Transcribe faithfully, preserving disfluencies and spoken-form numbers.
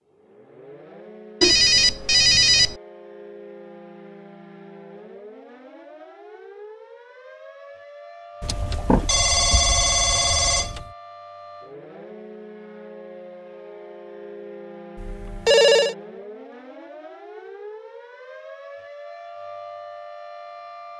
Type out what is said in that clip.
(no speech)